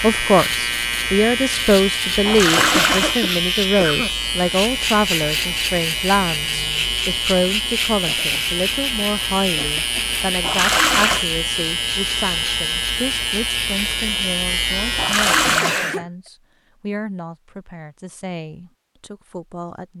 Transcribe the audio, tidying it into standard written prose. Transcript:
Of course, we are disposed to believe that Mr. Vinegar Road, like all travellers in strange lands, is prone to color things a little more highly than exact accuracy would sanction. This which Princeton hero George Morgan represents, we are not prepared to say. Took football at